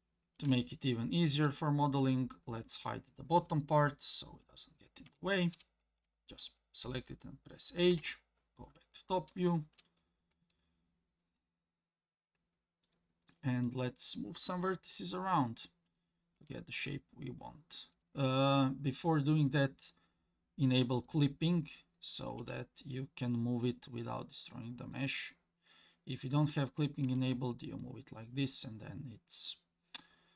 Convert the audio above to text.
To make it even easier for modeling, let's hide the bottom part so it doesn't get in the way. Just select it and press H, go back to top view. And let's move some vertices around to get the shape we want. Before doing that, enable clipping so that you can move it without destroying the mesh. If you don't have clipping enabled, you move it like this and then it's